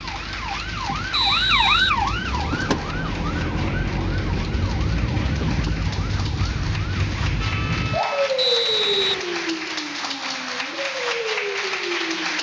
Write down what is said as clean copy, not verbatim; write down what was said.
(no speech)